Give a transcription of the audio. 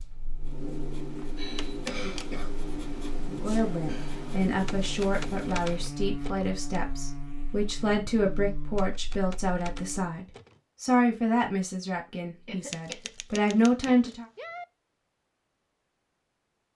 oil lamp, and up a short but rather steep flight of steps, which led to a brick porch built out at the side. "Sorry for that, Mrs. Rapkin," he said, "but I've no time to talk."